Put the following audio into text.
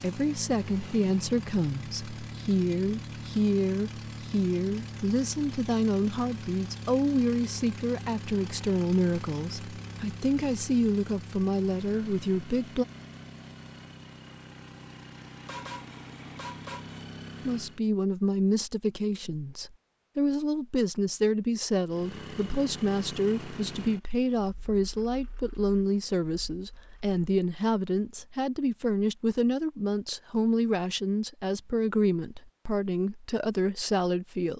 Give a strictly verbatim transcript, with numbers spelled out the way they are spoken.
Every second the answer comes. Hear, hear, hear. Listen to thine own heartbeats, O weary seeker after external miracles. I think I see you look up from my letter with your big black... Must be one of my mystifications. There was a little business there to be settled. The postmaster was to be paid off for his light but lonely services, and the inhabitants had to be furnished with another month's homely rations as per agreement, parting to other salad fields.